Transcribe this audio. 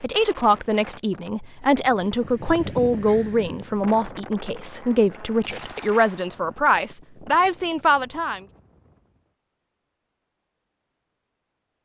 At 8 o'clock the next evening, Aunt Ellen took a quaint old gold ring from a moth-eaten case and gave it to Richard. "Your residence for a price, but I have seen Father Time."